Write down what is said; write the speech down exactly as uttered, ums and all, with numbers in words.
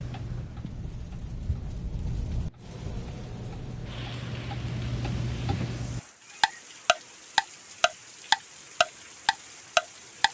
(no speech)